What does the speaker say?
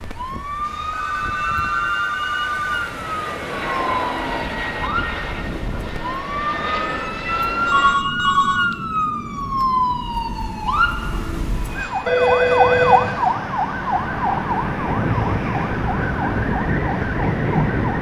(no speech)